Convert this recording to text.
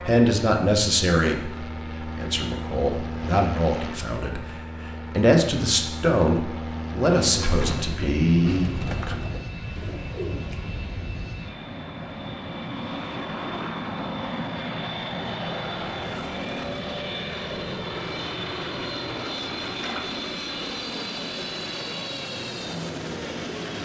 "Pen is not necessary," answered Nicholl, not at all confounded. "And as to the stone, let us suppose it to be—"